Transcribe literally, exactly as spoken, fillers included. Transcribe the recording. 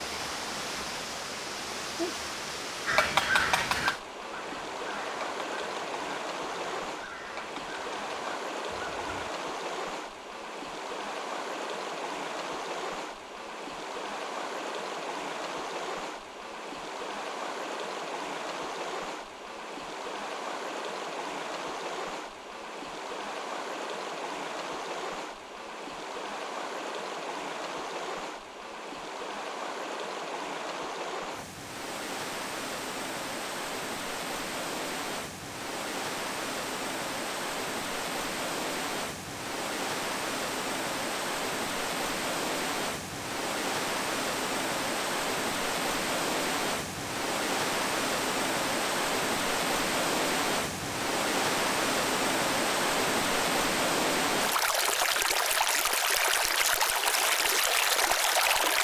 (no speech)